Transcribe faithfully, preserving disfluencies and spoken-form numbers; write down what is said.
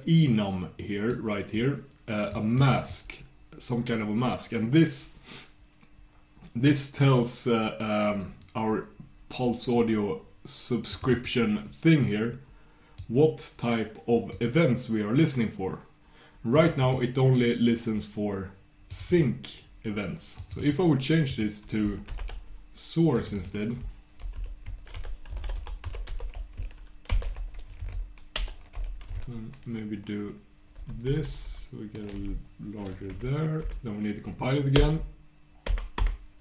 enum here, right here, uh, a mask, some kind of a mask, and this this tells uh, um, our Pulse Audio subscription thing here what type of events we are listening for. Right now it only listens for sync events. So if I would change this to source instead, maybe do this, so we get a little larger there, then we need to compile it again,